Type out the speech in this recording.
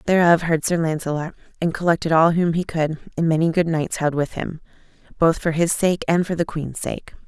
thereof heard Sir Launcelot, and collected all whom he could, and many good knights held with him, both for his sake and for the queen's sake.